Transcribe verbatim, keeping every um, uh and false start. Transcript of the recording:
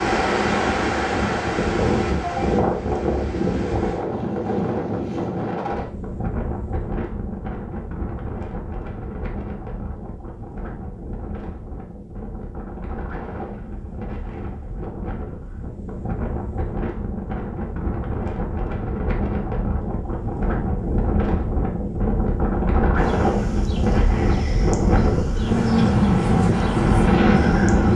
(no speech)